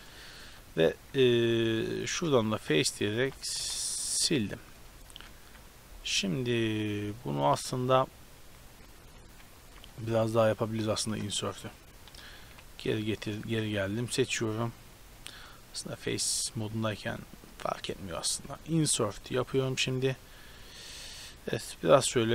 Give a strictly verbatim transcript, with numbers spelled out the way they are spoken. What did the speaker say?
Ve e, şuradan da face diyerek sildim. Şimdi bunu aslında biraz daha yapabiliriz aslında insert'ü. Geri getir, geri geldim, seçiyorum. Aslında face modundayken fark etmiyor aslında. Insert yapıyorum şimdi. Evet, biraz şöyle